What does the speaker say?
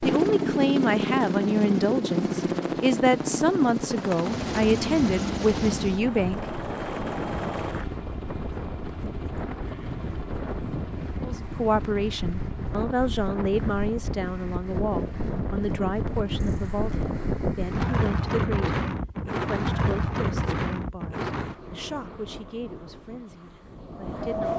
The only claim I have on your indulgence is that some months ago I attended with Mr. Ewbank of cooperation. Jean Valjean laid Marius down along the wall, on the dry portion of the vaulting. Then he went to the grating and clenched both fists round the bars. The shock which he gave it was frenzied, but it did not